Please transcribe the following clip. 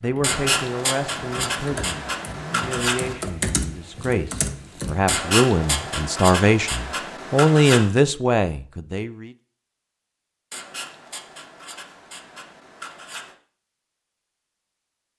They were facing arrest and imprisonment, humiliation and disgrace, perhaps ruin and starvation. Only in this way could they reach